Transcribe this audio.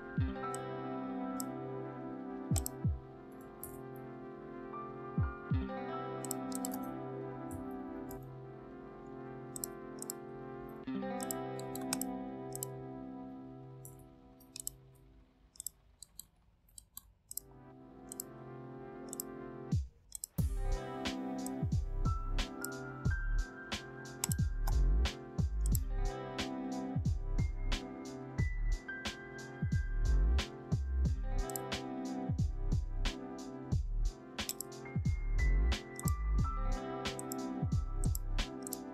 (no speech)